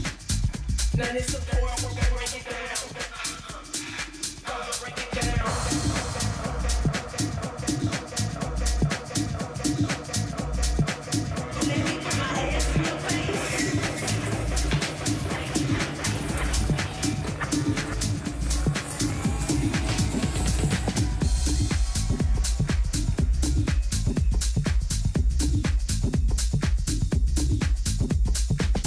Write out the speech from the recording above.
(no speech)